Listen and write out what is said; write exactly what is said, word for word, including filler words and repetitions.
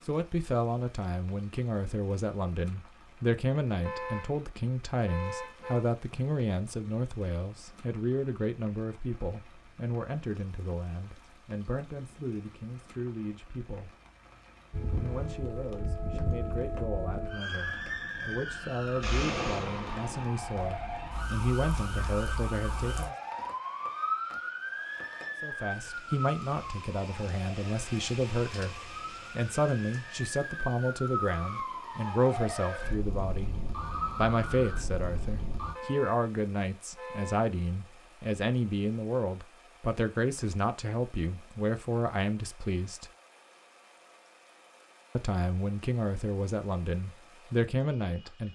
So it befell on a time when King Arthur was at London, there came a knight, and told the king tidings, how that the King Rience of North Wales had reared a great number of people, and were entered into the land, and burnt and slew the king's true liege people. And when she arose, she made great dole out of measure, the which sorrow grieved Balin passingly sore, and he went unto her for to have taken so fast he might not take it out of her hand unless he should have hurt her. And suddenly she set the pommel to the ground, and rove herself through the body. By my faith, said Arthur, here are good knights, as I deem, as any be in the world, but their grace is not to help you, wherefore I am displeased. At the time when King Arthur was at London, there came a knight, and